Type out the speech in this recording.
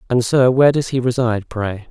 And sir, where does he reside, pray?